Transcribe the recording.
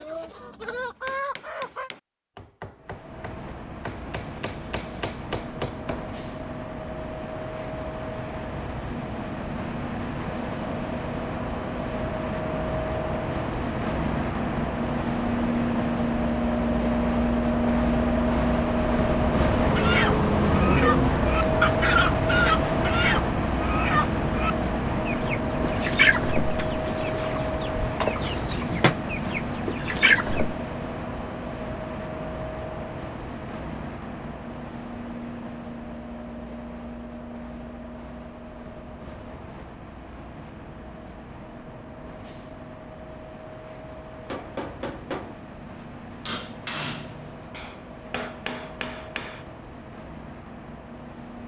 (no speech)